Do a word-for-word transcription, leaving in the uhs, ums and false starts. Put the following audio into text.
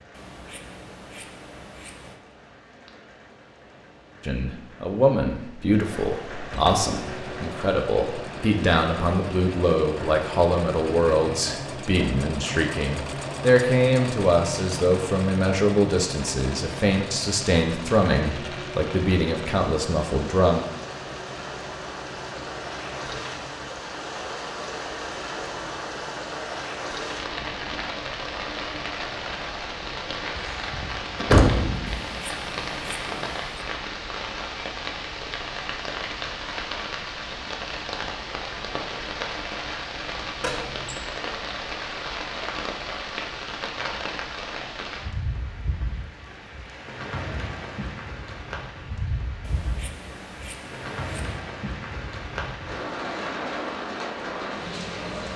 A woman, beautiful, awesome, incredible, beat down upon the blue globe like hollow metal worlds, beaten and shrieking. There came to us, as though from immeasurable distances, a faint, sustained thrumming, like the beating of countless muffled drums.